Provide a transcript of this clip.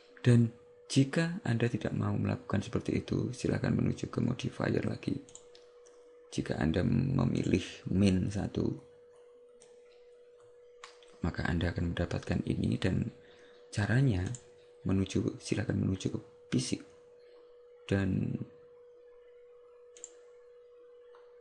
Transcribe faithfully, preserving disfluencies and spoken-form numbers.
Dan jika Anda tidak mau melakukan seperti itu, silakan menuju ke modifier lagi. Jika Anda memilih min satu, maka Anda akan mendapatkan ini, dan caranya menuju silakan menuju ke basic dan